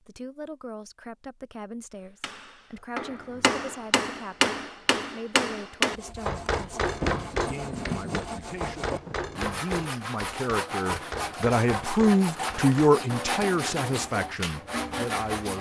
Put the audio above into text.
The two little girls crept up the cabin stairs, and crouching close to the side of the captain, made their way toward the stone. Gained my reputation, redeemed my character, that I had proved to your entire satisfaction that I was